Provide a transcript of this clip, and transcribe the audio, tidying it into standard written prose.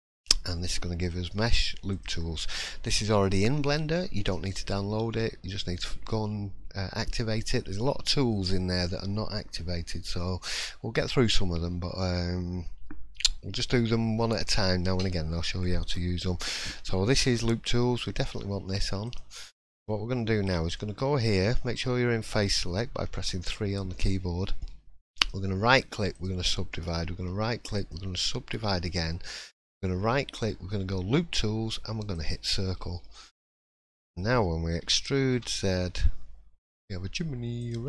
and this is going to give us mesh loop tools. This is already in Blender, you don't need to download it, you just need to go and activate it. There's a lot of tools in there that are not activated, so we'll get through some of them, but we'll just do them one at a time now and again, and I'll show you how to use them. So this is loop tools, we definitely want this on. What we're going to do now is going to go here, make sure you're in face select by pressing 3 on the keyboard. We're going to right click, we're going to subdivide, we're going to right click, we're going to subdivide again. We're going to right click, we're going to go loop tools, and we're going to hit circle. Now when we extrude Z, we have a chimney